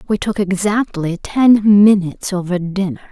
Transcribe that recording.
We took exactly 10 minutes over dinner.